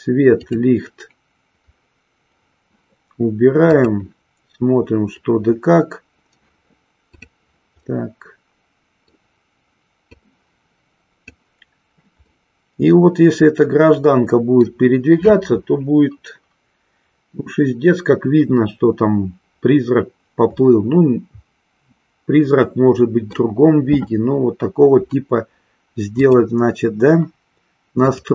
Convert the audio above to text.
Свет, лифт убираем. Смотрим, что да как. Так. И вот если эта гражданка будет передвигаться, то будет шиздец, как видно, что там призрак поплыл. Ну, призрак может быть в другом виде, но вот такого типа сделать, значит, да, настройки.